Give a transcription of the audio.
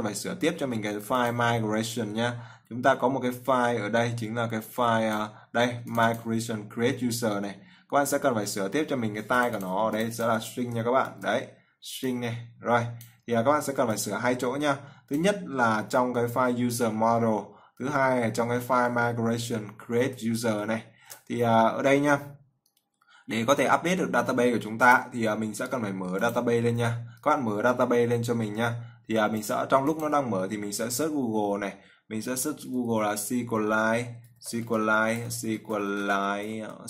phải sửa tiếp cho mình cái file migration nhá. Chúng ta có một cái file ở đây, chính là cái file đây, migration create user này. Các bạn sẽ cần phải sửa tiếp cho mình cái tag của nó, ở đây sẽ là string nha các bạn. Đấy, string này. Rồi, thì các bạn sẽ cần phải sửa hai chỗ nha. Thứ nhất là trong cái file user model, thứ hai là trong cái file migration create user này. Thì ở đây nha, để có thể update được database của chúng ta thì mình sẽ cần phải mở database lên nha. Các bạn mở database lên cho mình nha. Thì mình sẽ trong lúc nó đang mở thì mình sẽ search Google này. Mình sẽ search Google là SQLite